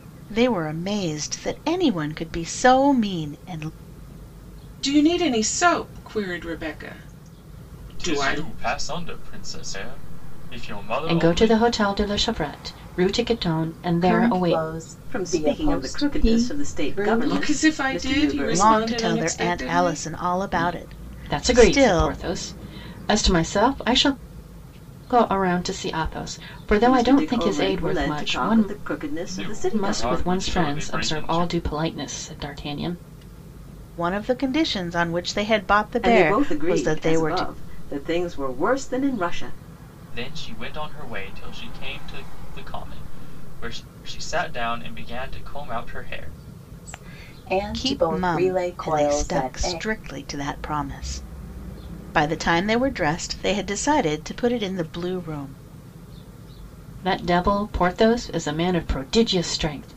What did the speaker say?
They were amazed that anyone could be so mean and... "Do you need any soap?" queried Rebecca. "Do I pass on the Princess Air? If your mother..." And go to the Hotel de la Chevrette, Rue Tiquetonne, and there await... From speaking of the crookedness of the state government... "Look as if I did," he responded, to tell their Aunt Allison all about it. "That's agreed," said Porthos. "As to myself, I shall go around to see Athos, for though I don't think his aid worth much, one must with one's friends observe all due politeness," said D'Artagnan. One of the conditions on which they had bought the bear was that they were to... that things were worse than in Russia. Then she went on her way till she came to the common, where she sat down and began to comb out her hair. And keep mum, and they stuck strictly to that promise. By the time they were dressed, they had decided to put it in the blue room. "That devil, Porthos, is a man of prodigious strength,"